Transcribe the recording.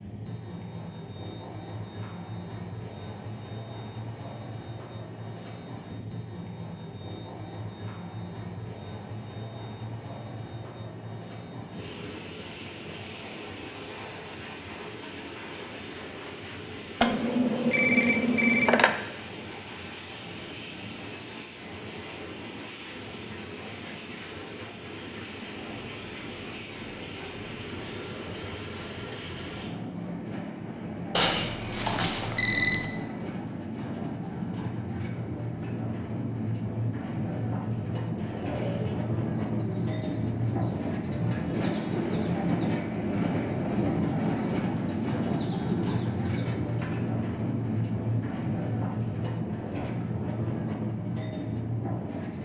(no speech)